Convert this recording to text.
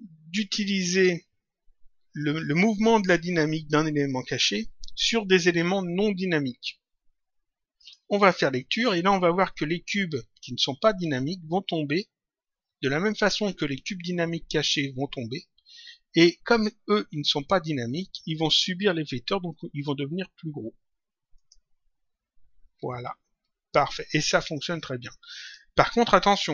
d'utiliser le mouvement de la dynamique d'un élément caché sur des éléments non dynamiques. On va faire lecture et là on va voir que les cubes qui ne sont pas dynamiques vont tomber de la même façon que les cubes dynamiques cachés vont tomber. Et comme eux, ils ne sont pas dynamiques, ils vont subir les vecteurs, donc ils vont devenir plus gros. Voilà. Parfait. Et ça fonctionne très bien. Par contre, attention,